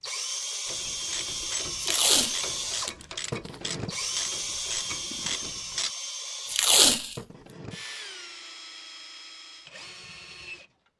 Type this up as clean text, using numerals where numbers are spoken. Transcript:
(no speech)